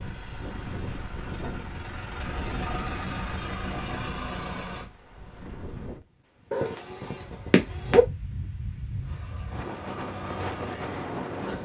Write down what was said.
(no speech)